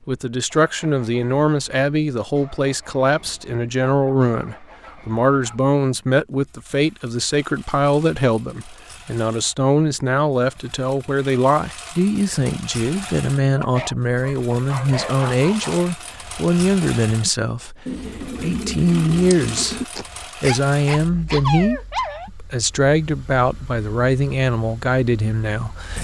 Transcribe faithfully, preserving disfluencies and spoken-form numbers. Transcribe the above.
With the destruction of the enormous abbey, the whole place collapsed in a general ruin. The martyrs' bones met with the fate of the sacred pile that held them, and not a stone is now left to tell where they lie. Do you think, Jude, that a man ought to marry a woman his own age, or one younger than himself? Eighteen years, as I am, than he? As dragged about by the writhing animal, guided him now.